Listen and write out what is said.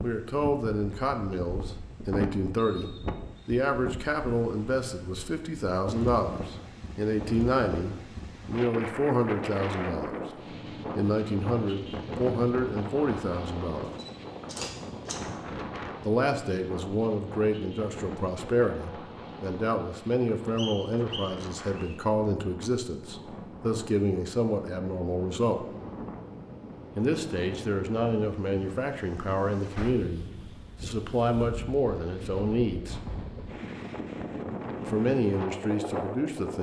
We are told that in cotton mills in 1830, the average capital invested was $50,000. In 1890, nearly $400,000. In 1900, $440,000. The last date was one of great industrial prosperity, and doubtless many ephemeral enterprises had been called into existence, thus giving a somewhat abnormal result. In this stage, there is not enough manufacturing power in the community to supply much more than its own needs. For many industries to produce the things